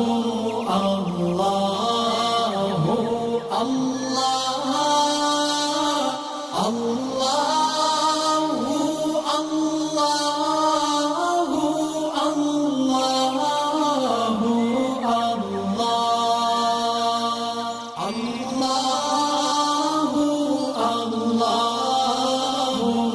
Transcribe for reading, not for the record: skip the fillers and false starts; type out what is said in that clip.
(no speech)